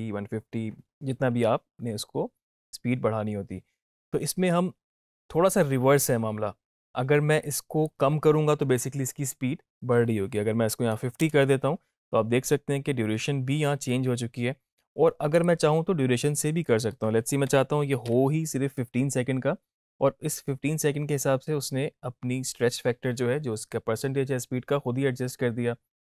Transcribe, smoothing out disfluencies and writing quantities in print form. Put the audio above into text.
150 जितना भी आपने उसको स्पीड बढ़ानी होती। तो इसमें हम थोड़ा सा रिवर्स है मामला। अगर मैं इसको कम करूँगा तो बेसिकली इसकी स्पीड बढ़ रही होगी। अगर मैं इसको यहाँ 50 कर देता हूँ तो आप देख सकते हैं कि ड्यूरेशन भी यहाँ चेंज हो चुकी है। और अगर मैं चाहूँ तो ड्यूरेशन से भी कर सकता हूँ। लेट्स सी मैं चाहता हूँ ये हो ही सिर्फ 15 सेकंड का, और इस 15 सेकंड के हिसाब से उसने अपनी स्ट्रेच फैक्टर जो है, जो उसका परसेंटेज है स्पीड का, खुद ही एडजस्ट कर दिया।